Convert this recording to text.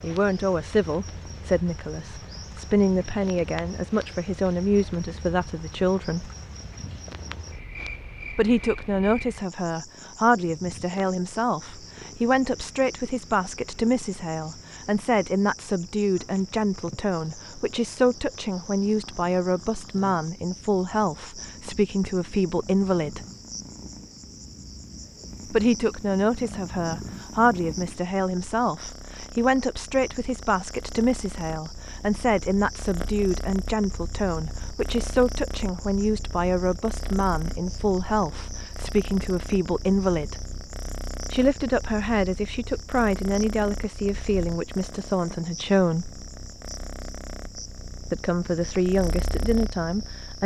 "We weren't o'er civil," said Nicholas, spinning the penny again, as much for his own amusement as for that of the children. But he took no notice of her, hardly of Mr. Hale himself. He went up straight with his basket to Mrs. Hale, and said in that subdued and gentle tone which is so touching when used by a robust man in full health, speaking to a feeble invalid. But he took no notice of her, hardly of Mr. Hale himself. He went up straight with his basket to Mrs. Hale, and said in that subdued and gentle tone which is so touching when used by a robust man in full health, speaking to a feeble invalid. She lifted up her head as if she took pride in any delicacy of feeling which Mr. Thornton had shown. "That come for the 3 youngest at dinner time,